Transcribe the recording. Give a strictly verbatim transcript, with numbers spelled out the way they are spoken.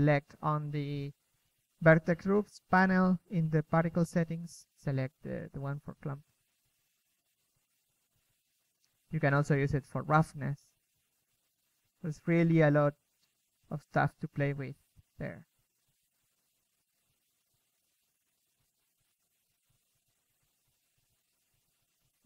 select on the vertex groups panel in the particle settings, select the, the one for clump. You can also use it for roughness. There's really a lot of stuff to play with there.